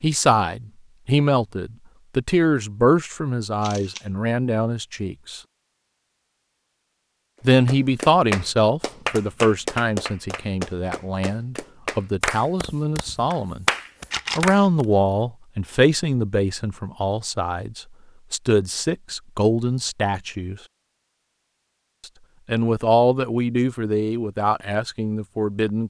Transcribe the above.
He sighed. He melted. The tears burst from his eyes and ran down his cheeks. Then he bethought himself, for the first time since he came to that land, of the talisman of Solomon. Around the wall, and facing the basin from all sides, stood 6 golden statues. And with all that we do for thee, without asking the forbidden